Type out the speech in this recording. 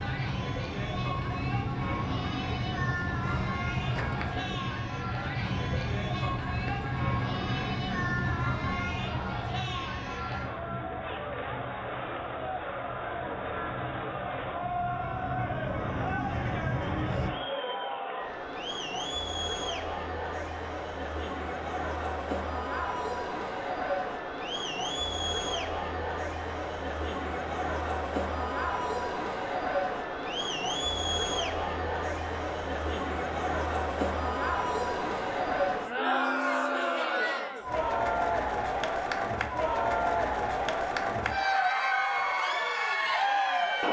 (no speech)